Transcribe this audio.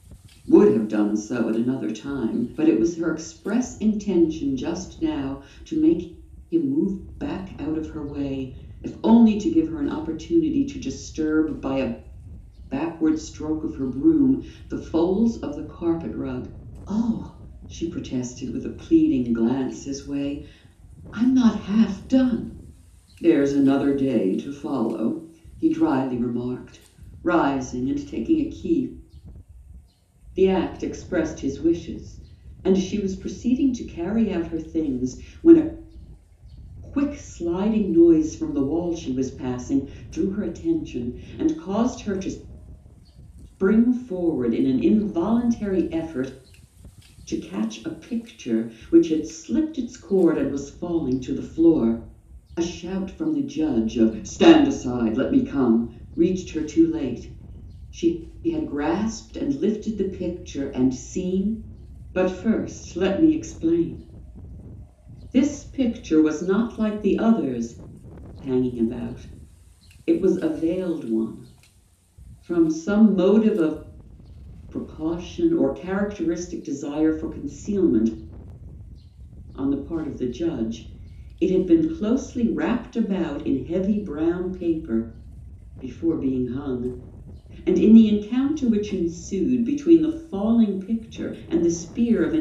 would have done so at another time, but it was her express intention just now to make him move back out of her way, if only to give her an opportunity to disturb by a backward stroke of her broom the folds of the carpet rug. "Oh," she protested with a pleading glance his way, "I'm not half done." "There's another day to follow," he dryly remarked, rising and taking a key. The act expressed his wishes, and she was proceeding to carry out her things when a quick sliding noise from the wall she was passing drew her attention and caused her to spring forward in an involuntary effort to catch a picture which had slipped its cord and was falling to the floor. A shout from the judge of "Stand aside, let me come," reached her too late. She had grasped and lifted the picture and seen, but first let me explain. This picture was not like the others hanging about. It was a veiled one. From some motive of precaution or characteristic desire for concealment on the part of the judge, it had been closely wrapped about in heavy brown paper before being hung, and in the encounter which ensued between the falling picture and the spear of an